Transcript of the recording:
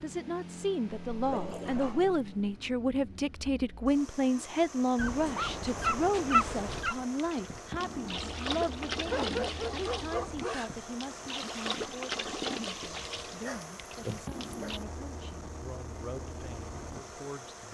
Does it not seem that the law and the will of nature would have dictated Gwynplaine's headlong rush to throw himself upon life, happiness, love regained? At times he felt that he must be returned to order of then, that he saw someone approaching. Ron rubbed Fang towards